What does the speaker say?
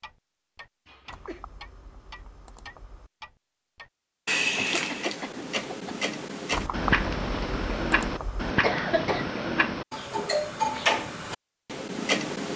(no speech)